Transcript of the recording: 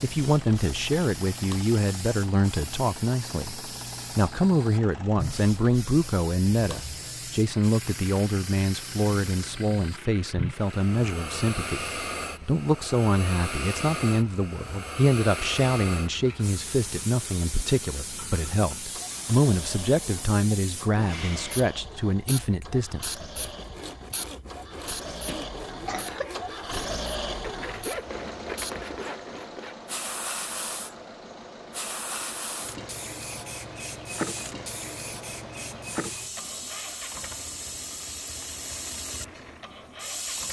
If you want them to share it with you, you had better learn to talk nicely. Now come over here at once and bring Bruco and Netta. Jason looked at the older man's florid and swollen face and felt a measure of sympathy. Don't look so unhappy. It's not the end of the world. He ended up shouting and shaking his fist at nothing in particular, but it helped. A moment of subjective time that is grabbed and stretched to an infinite distance.